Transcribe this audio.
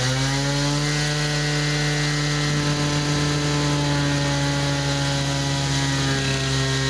(no speech)